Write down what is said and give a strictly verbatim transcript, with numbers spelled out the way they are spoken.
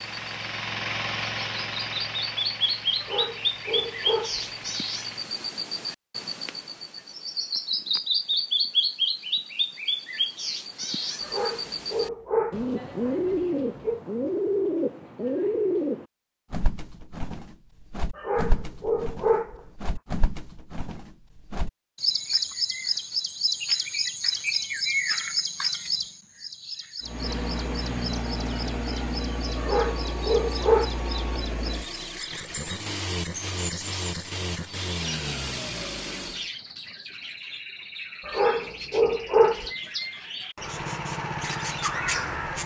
(no speech)